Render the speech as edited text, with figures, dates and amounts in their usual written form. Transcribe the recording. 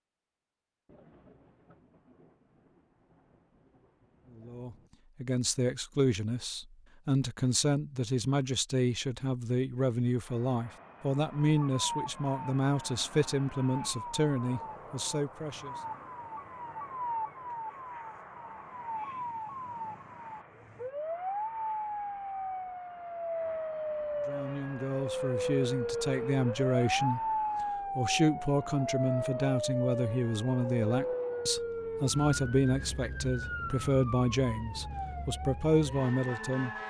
law against the exclusionists, and to consent that His Majesty should have the revenue for life, for that meanness which marked them out as fit implements of tyranny was so precious. Drown young girls for refusing to take the abjuration, or shoot poor countrymen for doubting whether he was one of the elect, as might have been expected, preferred by James, was proposed by Middleton